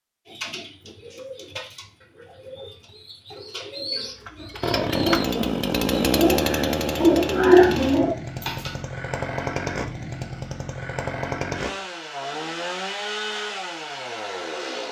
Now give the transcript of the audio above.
(no speech)